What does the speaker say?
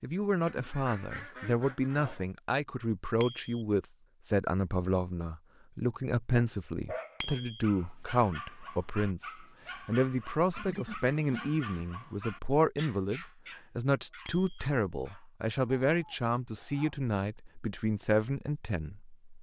"If you were not a father, there would be nothing I could reproach you with," said Anna Pavlovna, looking up pensively. "What better to do, count or prince? And if the prospect of spending an evening with a poor invalid is not too terrible, I shall be very charmed to see you tonight between 7 and 10.